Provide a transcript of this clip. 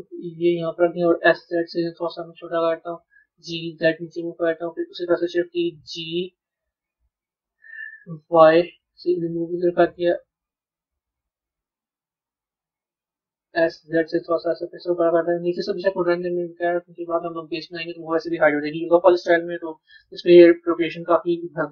ये यहाँ पर रखें और एस जेड से थोड़ा सा मैं छोटा काटता हूँ, जी जेड नीचे मूव करता हूँ, फिर उसी तरह से शिफ्ट की जी वाई से रिमूव कर दिया, एस जेड से थोड़ा सा फिर से बड़ा करता है, नीचे से बेशक रन में क्या है, उसके बाद हम लोग बेस बनाएंगे तो वो वैसे भी हाइड हो जाएगी। लो पॉली स्टाइल में तो इसमें ये प्रोग्रेशन काफी